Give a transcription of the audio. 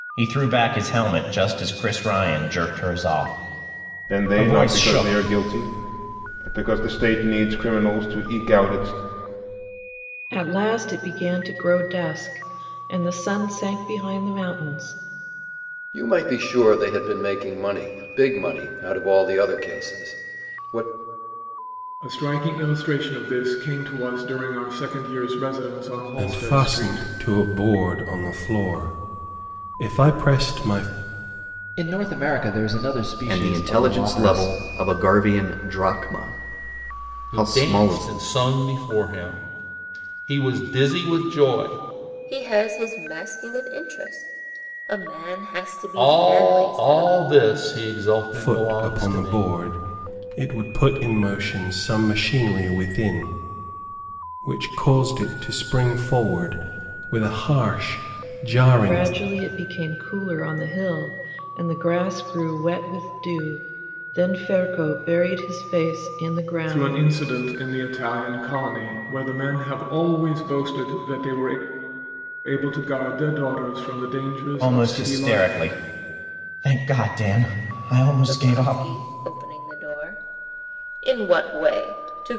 He threw back his helmet just as Chris Ryan jerked hers off. Then they not because they are guilty, but because the state needs criminals to eke out its... At last it began to grow dusk, and the sun sank behind the mountains. You might be sure they had been making money, big money, out of all the other cases. A striking illustration of this came to us during our second year's residence on Halstead Street. And fastened to a board on the floor. If I pressed my... In North America, there is another species... And the intelligence level of a Garvian drachma. How small is it? And sung before him. He was dizzy with joy. He has his masculine interest. A man has to be all this, he exulted, foot upon the board. It would put in motion some machinery within, which caused it to spring forward with a harsh, jarring... Gradually it became cooler on the hill, and the grass grew wet with dew. Then Ferko buried his face in the ground. Through an incident in the Italian colony, where the men have always boasted that they were able to guard their daughters from the dangers... Almost hysterically. Life. Thank God, Dan. I almost gave up. Opening the door. In what way?